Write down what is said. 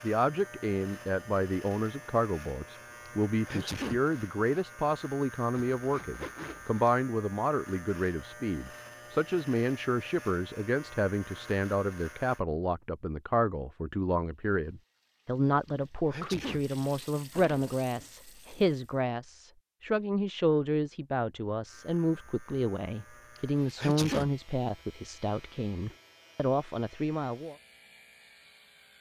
The object aimed at by the owners of cargo boats will be to secure the greatest possible economy of working, combined with a moderately good rate of speed, such as may ensure shippers against having to stand out of their capital locked up in the cargo for too long a period. He'll not let a poor creature eat a morsel of bread on the grass. His grass. Shrugging his shoulders, he bowed to us and moved quickly away, hitting the stones on his path with his stout cane. Set off on a 3-mile walk.